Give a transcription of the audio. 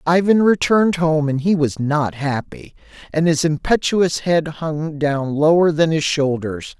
Ivan returned home, and he was not happy, and his impetuous head hung down lower than his shoulders.